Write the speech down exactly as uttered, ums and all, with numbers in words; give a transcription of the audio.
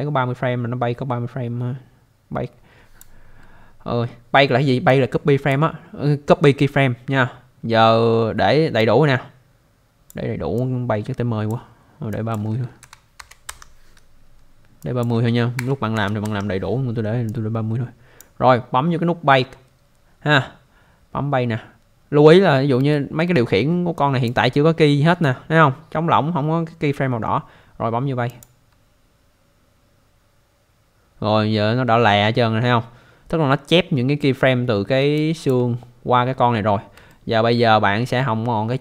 có ba mươi frame mà nó bay có ba mươi frame bay ơi bay là gì, bay là copy frame á, copy keyframe nha. Giờ để đầy đủ nè, để đầy đủ bay chắc tới mười quá, để ba mươi thôi, để ba mươi thôi nha. Lúc bạn làm thì bạn làm đầy đủ, mà tôi để tôi để ba mươi thôi. Rồi bấm vô cái nút bay ha, bấm bay nè. Lưu ý là ví dụ như mấy cái điều khiển của con này hiện tại chưa có key gì hết nè, thấy không, trống lỏng, không có cái keyframe màu đỏ. Rồi bấm vô bay, rồi giờ nó đỏ lè hết trơn rồi, thấy không, tức là nó chép những cái keyframe từ cái xương qua cái con này rồi. Giờ bây giờ bạn sẽ không còn cái